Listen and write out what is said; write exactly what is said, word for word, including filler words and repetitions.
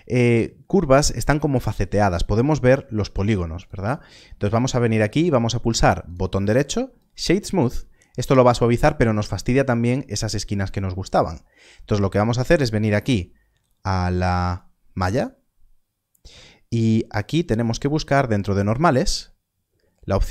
eh, curvas están como faceteadas, podemos ver los polígonos, ¿verdad? Entonces vamos a venir aquí y vamos a pulsar botón derecho, Shade Smooth. Esto lo va a suavizar, pero nos fastidia también esas esquinas que nos gustaban. Entonces lo que vamos a hacer es venir aquí a la malla y aquí tenemos que buscar dentro de normales la opción